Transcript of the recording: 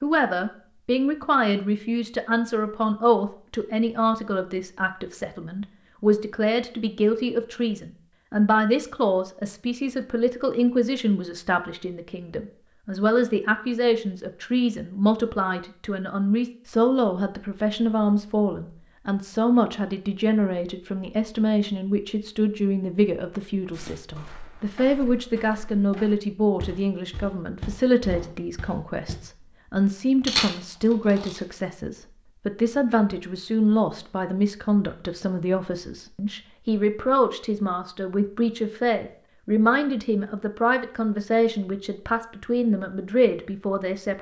Whoever, being required, refused to answer upon oath to any article of this act of settlement, was declared to be guilty of treason; and by this clause a species of political inquisition was established in the kingdom, as well as the accusations of treason multiplied to an unreasonable. So low had the profession of arms fallen, and so much had it degenerated from the estimation in which it stood during the vigour of the feudal system. The favour which the Gascon nobility bore to the English government facilitated these conquests, and seemed to promise still greater successes. But this advantage was soon lost by the misconduct of some of the officers. He reproached his master with breach of faith, reminded him of the private conversation which had passed between them at Madrid before their separation,